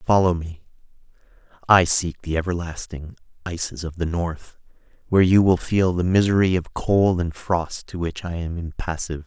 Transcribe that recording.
Follow me. I seek the everlasting ices of the north, where you will feel the misery of cold and frost to which I am impassive.